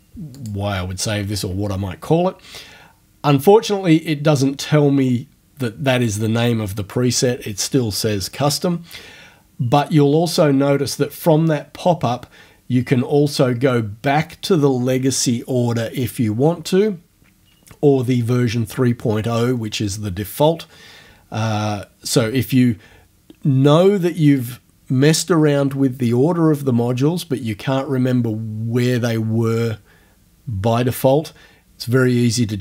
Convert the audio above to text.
why I would save this or what I might call it. Unfortunately, it doesn't tell me that that is the name of the preset. It still says custom. But you'll also notice that from that pop-up, you can also go back to the legacy order if you want to, or the version 3.0, which is the default. So if you know that you've messed around with the order of the modules, but you can't remember where they were by default, it's very easy to